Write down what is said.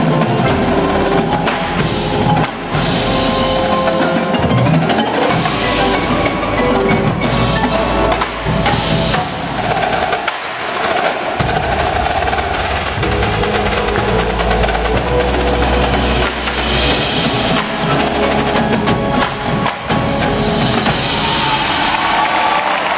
(no speech)